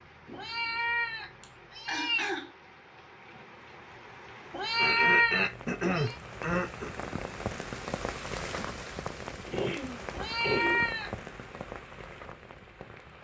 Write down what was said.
(no speech)